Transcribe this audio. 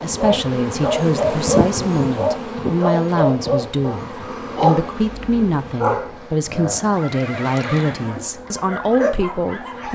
especially as he chose the precise moment when my allowance was due, and bequeathed me nothing but his consolidated liabilities. On old people